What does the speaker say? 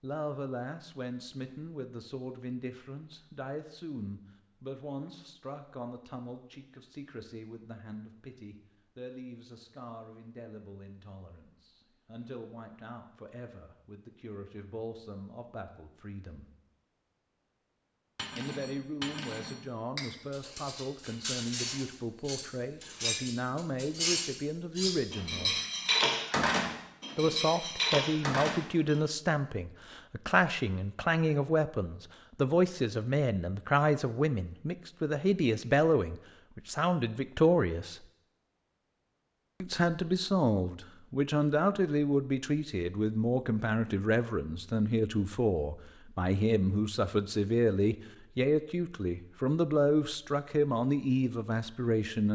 Love, alas, when smitten with the sword of indifference, dieth soon, but once struck on the tumbled cheek of secrecy with the hand of pity, there leaves a scar of indelible intolerance, until wiped out for ever with the curative balsam of baffled freedom. In the very room where Sir John was first puzzled concerning the beautiful portrait, was he now made the recipient of the original. There was soft, heavy, multitudinous stamping, a clashing and clanging of weapons, the voices of men and the cries of women, mixed with a hideous bellowing, which sounded victorious. It had to be solved, which undoubtedly would be treated with more comparative reverence than heretofore, by him who suffered severely, yea acutely, from the blow struck him on the eve of aspiration